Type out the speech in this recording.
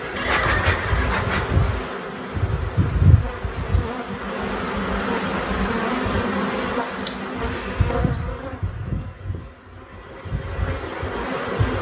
(no speech)